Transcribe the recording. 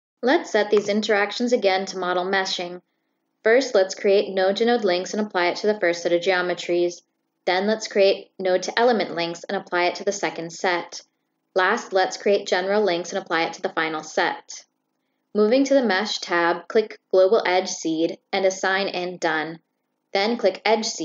Let's set these interactions again to model meshing. First, let's create node-to-node links and apply it to the first set of geometries. Then let's create node-to-element links and apply it to the second set. Last, let's create general links and apply it to the final set. Moving to the Mesh tab, click Global Edge Seed and assign in Done. Then click Edge Seed